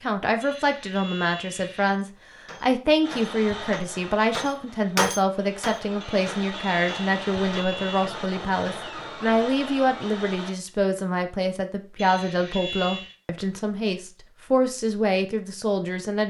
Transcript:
Count, I've reflected on the matter, said Franz. I thank you for your courtesy, but I shall content myself with accepting a place in your carriage and at your window at the Rospoli Palace, and I leave you at liberty to dispose of my place at the Piazza del Popolo. In some haste, forced his way through the soldiers and